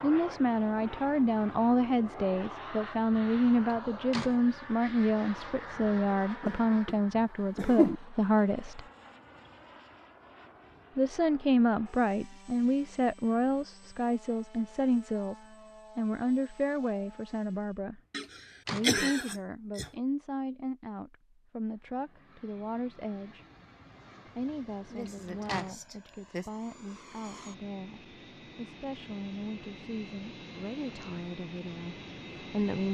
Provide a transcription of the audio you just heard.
In this manner I tarred down all the headstays, but found the rigging about the jib booms, martingale, and spritsail yard, upon which I was afterwards put, the hardest. The sun came up bright, and we set royals, skysails, and setting sails, and were under fair way for Santa Barbara. We painted her, both inside and out, from the truck to the water's edge. Any vessel does well which gets by it without a gale, especially in the winter season. Already tired of it all, and that we